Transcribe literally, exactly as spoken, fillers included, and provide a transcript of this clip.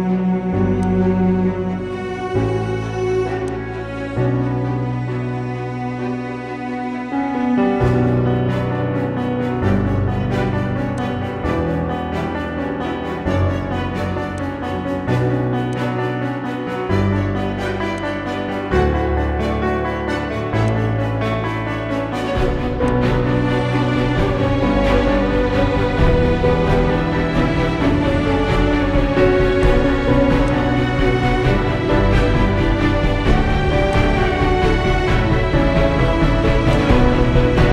(no speech)